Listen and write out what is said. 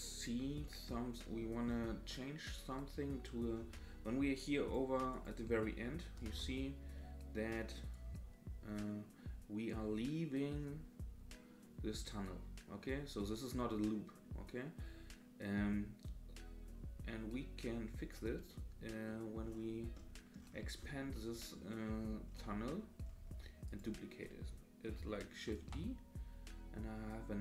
see we want to change something to when we are here over at the very end. You see that we are leaving this tunnel. Okay, so this is not a loop. Okay, and we can fix this when we expand this tunnel and duplicate it. It's like Shift D, and I have an